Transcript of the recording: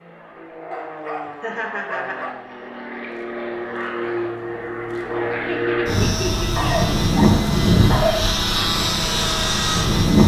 (no speech)